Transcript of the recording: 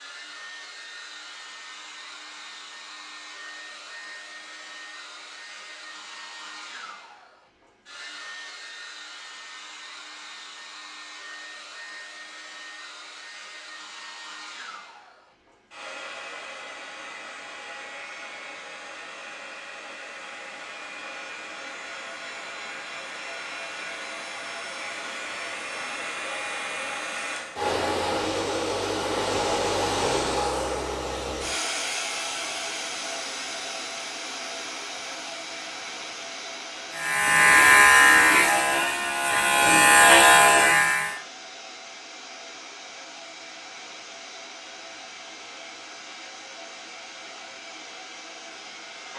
(no speech)